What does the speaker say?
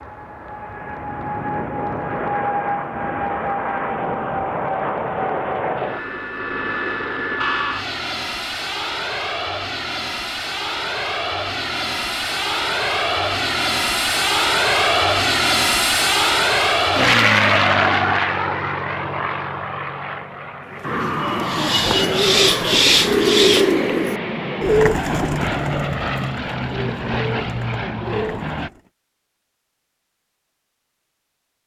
(no speech)